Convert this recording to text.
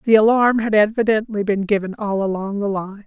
The alarm had evidently been given all along the line.